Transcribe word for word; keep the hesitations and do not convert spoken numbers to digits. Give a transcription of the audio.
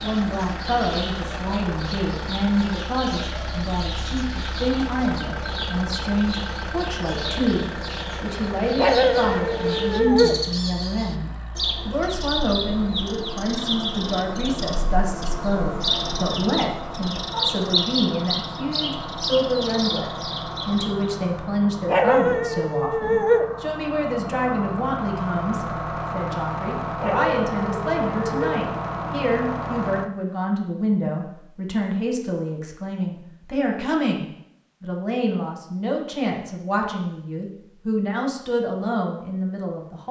One black fellow with a sliding gait ran into the closet and brought a sheet of thin ironwood and a strange torch-like tube, which he lighted at the fire and drew into it from the other end. The door swung open and Judith plunged into the dark recess thus disclosed. But what can possibly be in that huge silver rundlet into which they plunged their cargo so often? "Show me where this dragon of Wantley comes," said Geoffrey, "for I intend to slay him to-night." Here Hubert, who had gone to the window, returned hastily, exclaiming, "They are coming!" But Elaine lost no chance of watching the youth, who now stood alone in the middle of the hall.